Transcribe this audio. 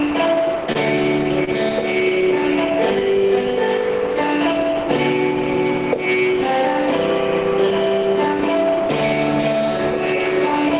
(no speech)